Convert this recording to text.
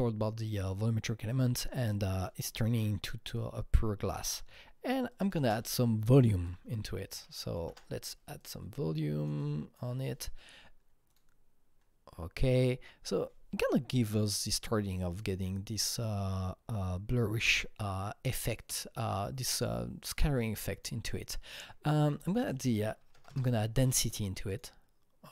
about the volumetric element, and it's turning into a pure glass. And I'm gonna add some volume into it. So let's add some volume on it. Okay, so gonna give us the starting of getting this blurrish effect, this scattering effect into it. I'm gonna add density into it.